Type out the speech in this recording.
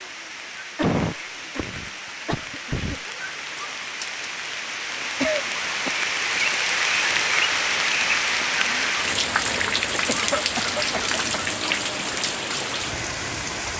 (no speech)